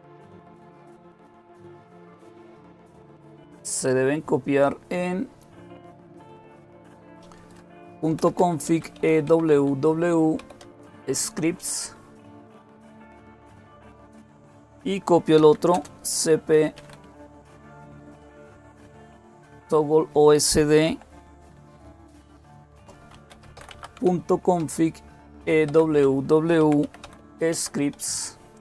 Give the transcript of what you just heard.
se deben copiar en .config www scripts y copio el otro cp toggle osd .config www scripts